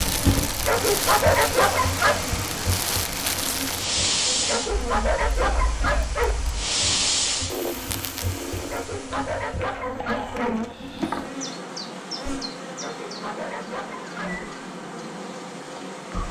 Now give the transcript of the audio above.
(no speech)